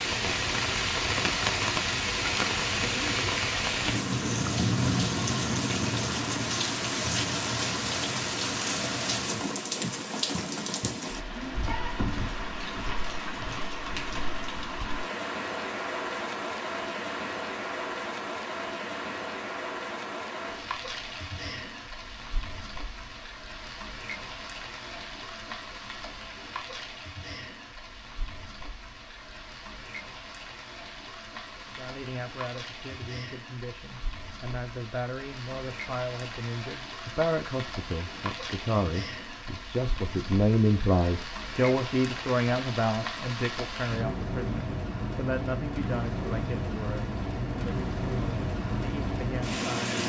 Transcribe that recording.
Heating apparatus appeared to be in good condition, and neither the battery nor the pile had been injured. The Barrack Hospital at Scutari is just what its name implies. Joe will see the throwing out the balance, and Dick will carry off the prisoner. So let nothing be done until I get the word. Again,